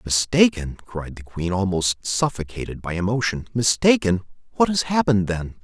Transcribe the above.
"Mistaken?" cried the Queen, almost suffocated by emotion. "Mistaken? What has happened, then?"